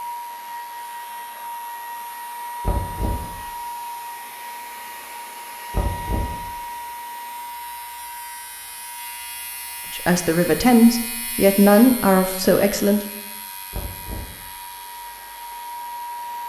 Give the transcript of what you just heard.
As the river Thames, yet none are of so excellent